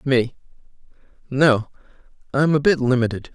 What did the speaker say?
Me? No, I'm a bit limited.